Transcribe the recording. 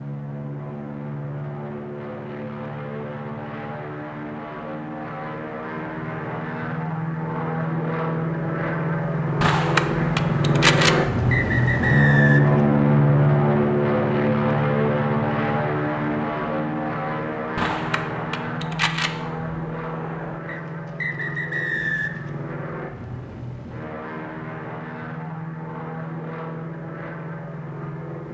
(no speech)